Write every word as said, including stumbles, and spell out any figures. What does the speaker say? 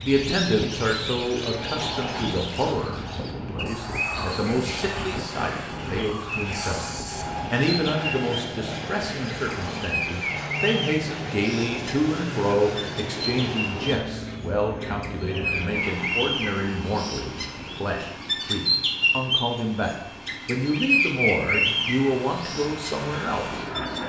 The attendants are so accustomed to the horrors of the place that the most sickly sight fails to impress them, and even under the most distressing circumstances they hasten gaily to and fro, exchanging jests well calculated to make an ordinary mortal's flesh creep. Call him back. When you leave the Morgue you will want to go somewhere else.